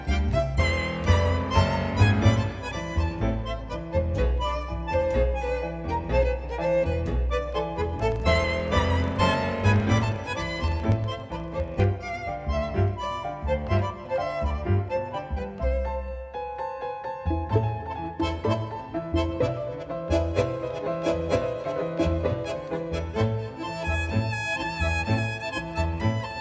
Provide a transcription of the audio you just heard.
(no speech)